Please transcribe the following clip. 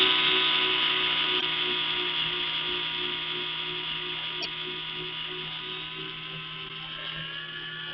(no speech)